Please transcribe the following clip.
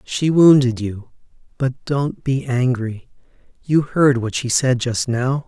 She wounded you, but don't be angry. You heard what she said just now.